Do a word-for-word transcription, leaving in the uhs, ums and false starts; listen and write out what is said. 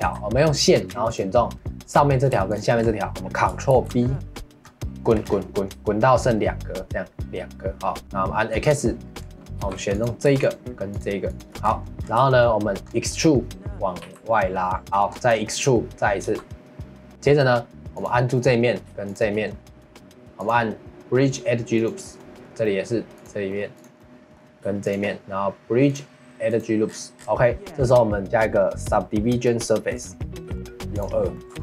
条，我们用线，然后选中上面这条跟下面这条，我们 Ctrl B， 滚滚滚滚到剩两个，这样两个好，那我们按 X， 我们选中这一个跟这一个好，然后呢，我们 Extrude 往外拉，好，再 Extrude 再一次，接着呢，我们按住这一面跟这一面，我们按 Bridge Edge Loops， 这里也是这一面跟这一面，然后 Bridge Edge Loops，OK， 这时候我们加一个 Subdivision Surface， 用二。